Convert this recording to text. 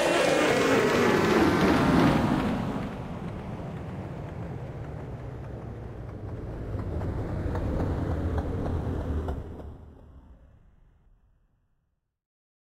(no speech)